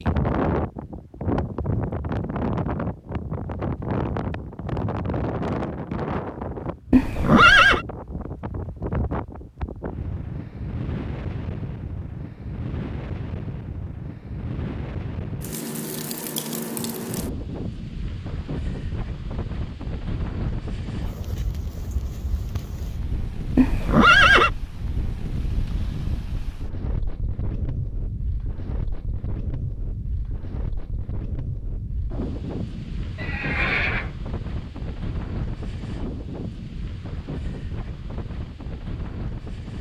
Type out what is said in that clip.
(no speech)